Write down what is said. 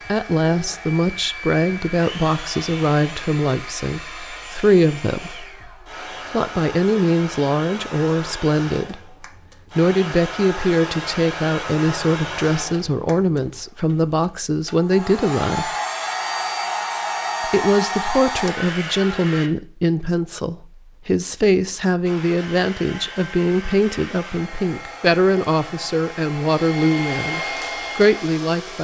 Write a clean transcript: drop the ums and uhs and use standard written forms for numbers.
At last the much bragged about boxes arrived from Leipzig, 3 of them. Not by any means large or splendid, nor did Becky appear to take out any sort of dresses or ornaments from the boxes when they did arrive. It was the portrait of a gentleman in pencil, his face having the advantage of being painted up in pink. Veteran officer and Waterloo man, greatly liked by